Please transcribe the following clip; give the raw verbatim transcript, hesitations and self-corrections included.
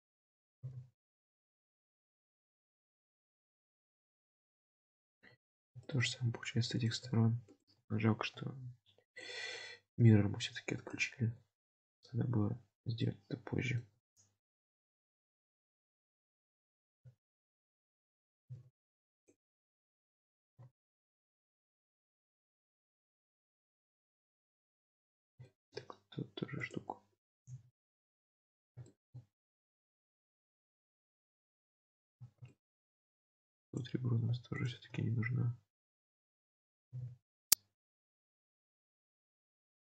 То же самое получается с этих сторон. Жалко, что миррор мы все-таки отключили. Надо было сделать это позже. Так, тут тоже штуку. Тут ребро у нас тоже все-таки не нужна.